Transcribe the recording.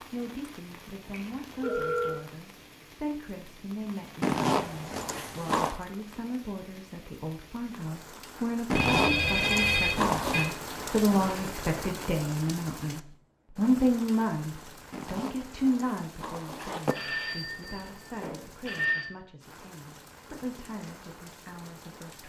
No Deacon could have been more pleasant, however, than Chris when they met in the morning, while the party of summer boarders at the old farmhouse were in a pleasant fussy preparation for the long-expected day in the mountain. One thing you mind, don't get too nigh before you train. Just keep out of sight of the critters as much as you can. Certainly tired with these hours of rest